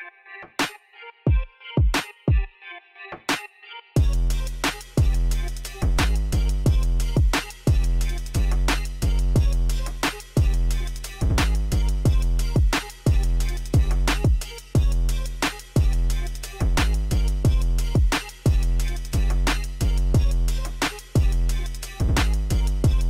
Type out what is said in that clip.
(no speech)